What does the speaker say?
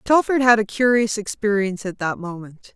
Telford had a curious experience at that moment.